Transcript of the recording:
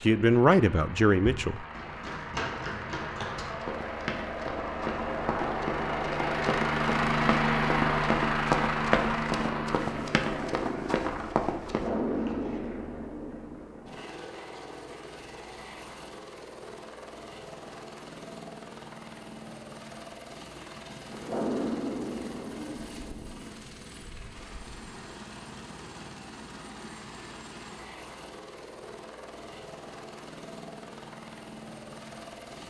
He had been right about Jerry Mitchell.